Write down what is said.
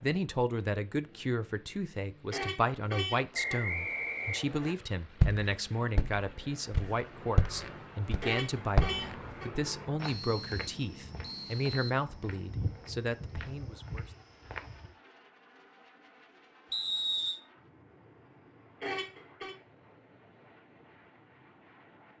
Then he told her that a good cure for toothache was to bite on a white stone, and she believed him, and the next morning got a piece of white quartz and began to bite it. But this only broke her teeth and made her mouth bleed, so that the pain was worse.